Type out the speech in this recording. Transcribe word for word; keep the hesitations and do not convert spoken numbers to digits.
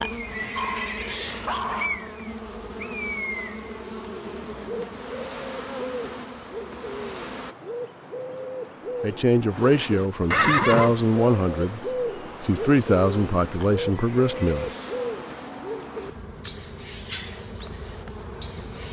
A change of ratio from two thousand one hundred to three thousand population per grist mill.